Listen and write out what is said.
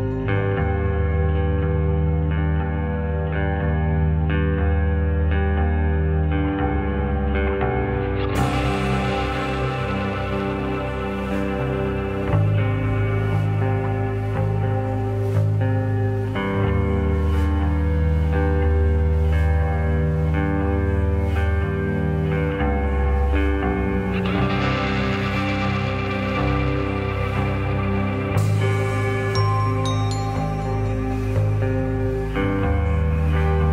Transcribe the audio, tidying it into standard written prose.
(no speech)